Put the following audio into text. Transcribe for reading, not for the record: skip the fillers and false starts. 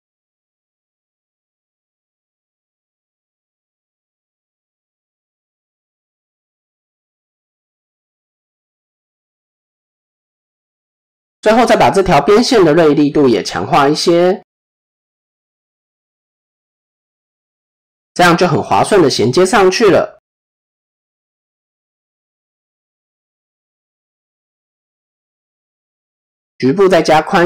最后再把这条边线的锐利度也强化一些，这样就很滑顺的衔接上去了。局部再加宽